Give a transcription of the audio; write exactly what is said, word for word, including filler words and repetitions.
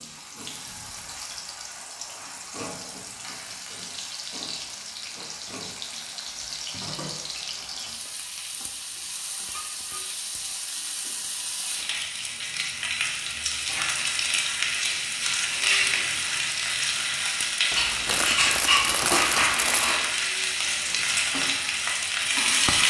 (no speech)